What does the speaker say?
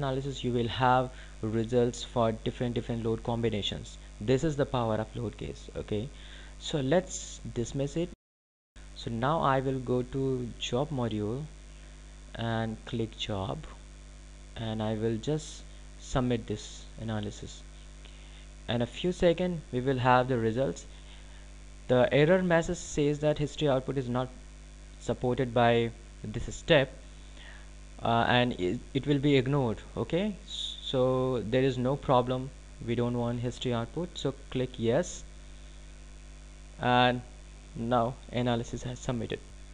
analysis, you will have results for different load combinations. This is the power of load case. Okay, so let's dismiss it. So now I will go to job module and click job, and I will just submit this analysis. In a few seconds we will have the results. The error message says that history output is not supported by this step, and it will be ignored. Okay, so there is no problem, we don't want history output, so click yes, and now analysis has submitted.